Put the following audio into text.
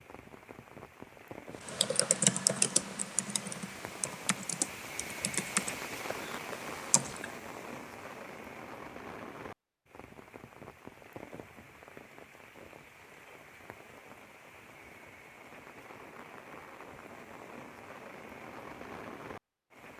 (no speech)